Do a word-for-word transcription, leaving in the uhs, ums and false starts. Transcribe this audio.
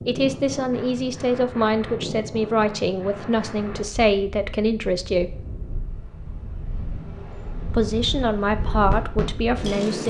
It is this uneasy state of mind which sets me writing with nothing to say that can interest you. Position on my part would be of no